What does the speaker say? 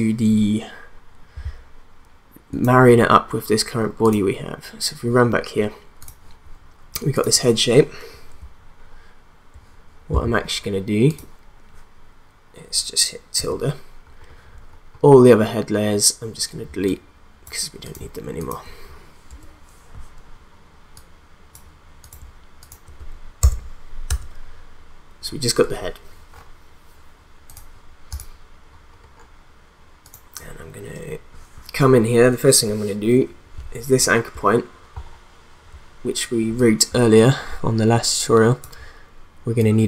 the marrying it up with this current body we have. So if we run back here, we've got this head shape. What I'm actually going to do is just hit tilde. All the other head layers I'm just going to delete because we don't need them anymore. So we just got the head. And I'm going to come in here. The first thing I'm going to do is this anchor point, which we wrote earlier on the last tutorial. We're going to need